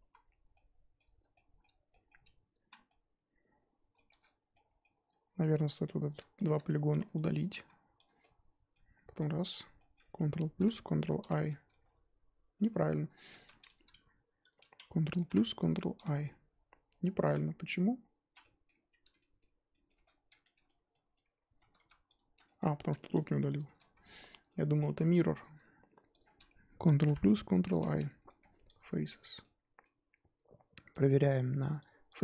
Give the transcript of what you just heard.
Наверное, стоит вот этот 2 полигона удалить. Потом раз. Ctrl+, Ctrl-I. Неправильно. Ctrl+, Ctrl-I. Неправильно. Почему? Потому что тут не удалил. Я думал, это mirror. Ctrl+, Ctrl-I. Faces. Проверяем на